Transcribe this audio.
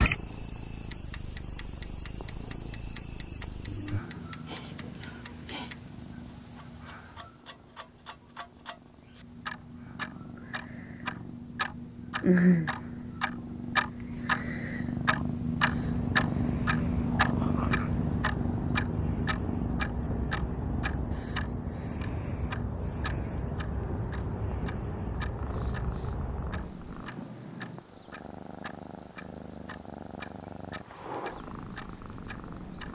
(no speech)